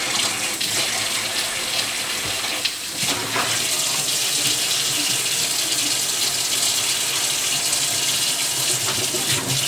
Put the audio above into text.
(no speech)